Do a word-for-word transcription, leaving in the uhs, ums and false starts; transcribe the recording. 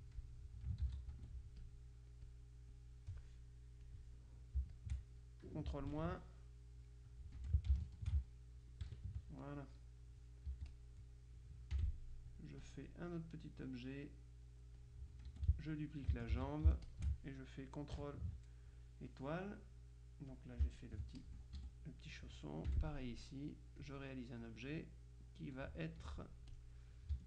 contrôle moins. Voilà. Je fais un autre petit objet. Je duplique la jambe et je fais contrôle étoile. Donc là j'ai fait le petit, le petit chausson. Pareil ici, je réalise un objet qui va être